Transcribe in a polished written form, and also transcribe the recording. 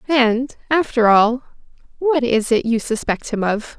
And, after all, what is it you suspect him of?